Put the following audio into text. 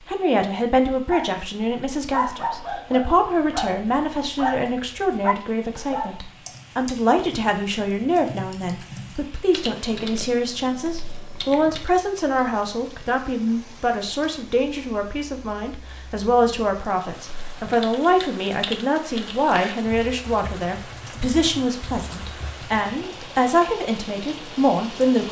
Henrietta had been to a bridge afternoon at Mrs. Gaster's, and upon her return manifested an extraordinary degree of excitement. "I'm delighted to have you show your nerve now and then, but please don't take any serious chances. A woman's presence in our household could not but be a source of danger to our peace of mind as well as to our profits, and for the life of me I could not see why Henrietta should want her there." The position was pleasant, and, as I have intimated, more than lucrative.